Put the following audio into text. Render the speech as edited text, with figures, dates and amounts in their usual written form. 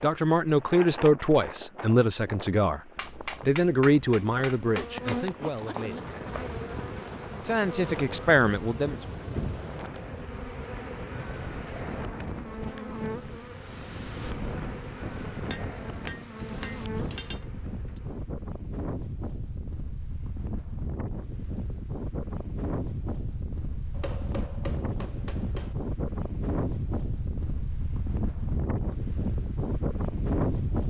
Dr. Martineau cleared his throat twice and lit a second cigar. They then agreed to admire the bridge and think well of Mason. Scientific experiment will demonstrate.